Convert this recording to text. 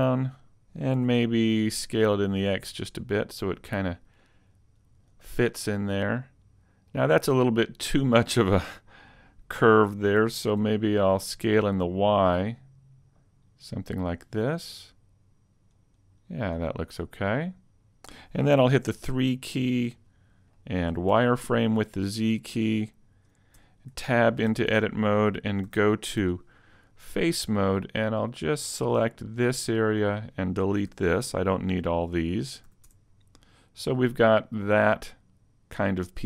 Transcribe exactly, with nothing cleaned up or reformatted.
down and maybe scale it in the X just a bit so it kind of fits in there. Now that's a little bit too much of a curve there, so maybe I'll scale in the Y, something like this. Yeah, that looks okay. And then I'll hit the three key and wireframe with the Z key, tab into edit mode and go to face mode, and I'll just select this area and delete this. I don't need all these. So we've got that kind of piece.